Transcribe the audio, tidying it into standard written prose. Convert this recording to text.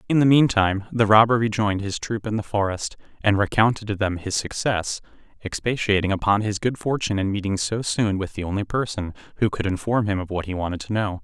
In the meantime, the robber rejoined his troop in the forest, and recounted to them his success, expatiating upon his good fortune in meeting so soon with the only person who could inform him of what he wanted to know.